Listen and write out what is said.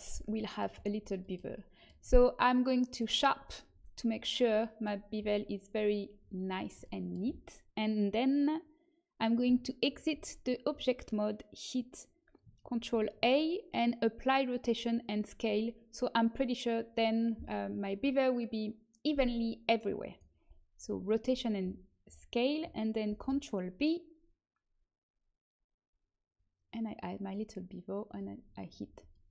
will have a little bevel. So I'm going to sharp to make sure my bevel is very nice and neat. And then I'm going to exit the object mode, hit Ctrl A and apply rotation and scale. So I'm pretty sure then my bevel will be evenly everywhere. So rotation and scale, and then Ctrl B. And I add my little bevel and I hit